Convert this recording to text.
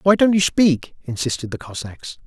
"Why don't you speak?" insisted the Cossacks.